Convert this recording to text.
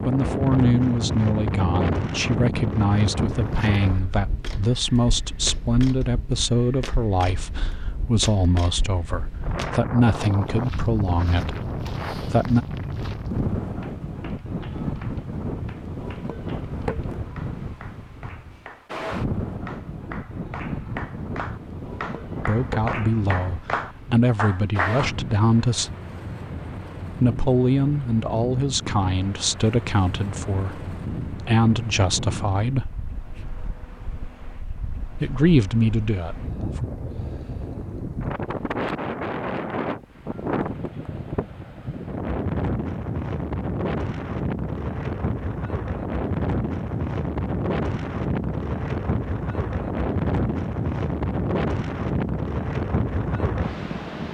When the forenoon was nearly gone, she recognized with a pang that this most splendid episode of her life was almost over, that nothing could prolong it, that broke out below, and everybody rushed down to Napoleon and all his kind stood accounted for, and justified. It grieved me to do it.